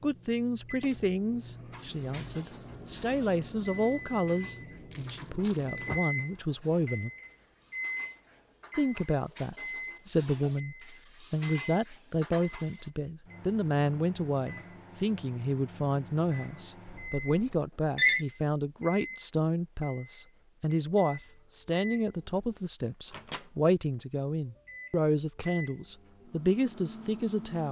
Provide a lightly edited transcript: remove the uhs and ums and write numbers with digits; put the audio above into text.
"Good things, pretty things," she answered. "Stay laces of all colours," and she pulled out one which was woven. "Think about that," said the woman, and with that they both went to bed. Then the man went away, thinking he would find no house, but when he got back he found a great stone palace, and his wife standing at the top of the steps, waiting to go in. Rows of candles, the biggest as thick as a tower,